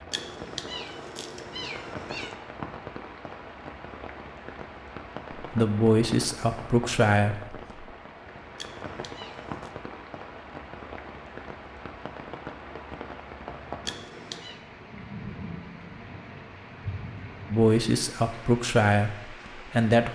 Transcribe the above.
The Voices of Brookshire. Voices of Brookshire, and that